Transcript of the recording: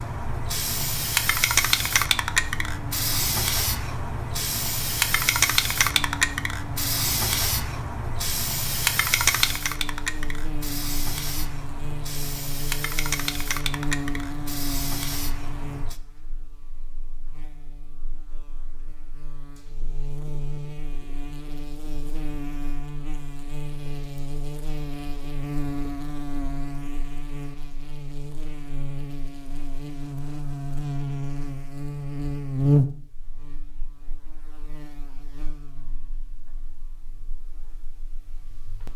(no speech)